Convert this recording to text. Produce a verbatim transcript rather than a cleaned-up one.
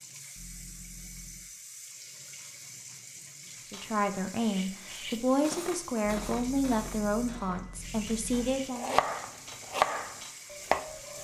To try their aim, the boys of the square boldly left their own haunts and proceeded down